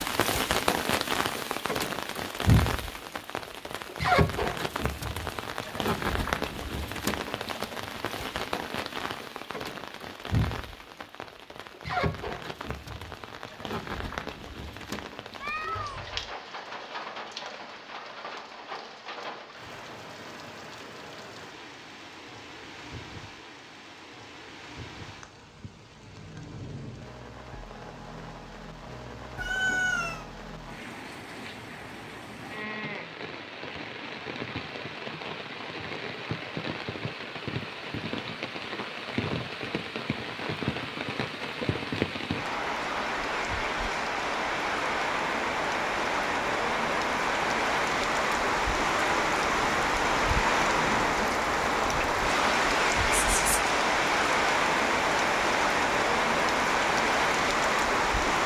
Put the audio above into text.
(no speech)